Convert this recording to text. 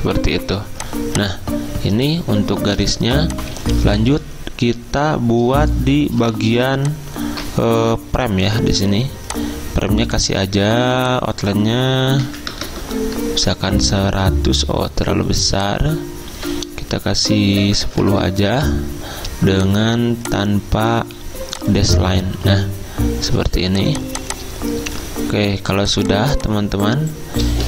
seperti itu. Nah, ini untuk garisnya. Lanjut kita buat di bagian frame ya. Di sini frame-nya kasih aja outline-nya misalkan 100. Oh, terlalu besar. Kita kasih 10 aja dengan tanpa dash line. Nah, seperti ini. Oke, kalau sudah teman-teman,